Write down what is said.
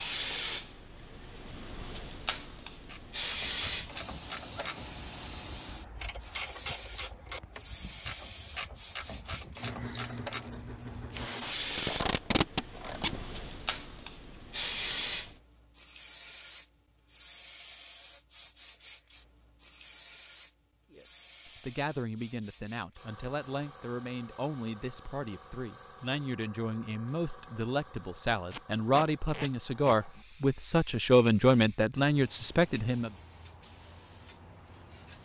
The gathering began to thin out, until at length there remained only this party of 3. Lanyard enjoying a most delectable salad, and Roddy puffing a cigar with such a show of enjoyment that Lanyard suspected him of